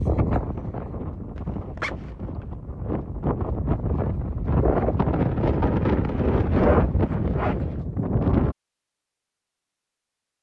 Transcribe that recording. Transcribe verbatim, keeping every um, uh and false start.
(no speech)